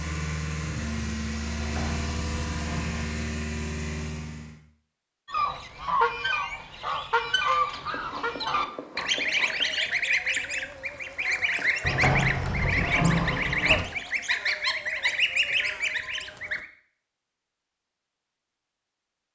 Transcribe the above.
(no speech)